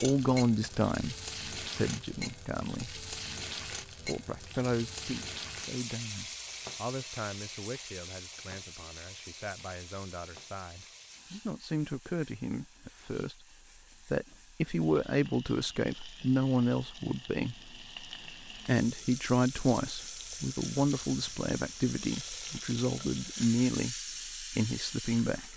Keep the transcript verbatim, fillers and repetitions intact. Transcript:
all gone this time, said Jimmy calmly. Four bright fellows seemed so down. All this time Mister Wickfield had his glance upon her as she sat by his own daughter's side. It did not seem to occur to him at first that if he were able to escape, no one else would be. And he tried twice, with a wonderful display of activity which resulted nearly in his slipping back.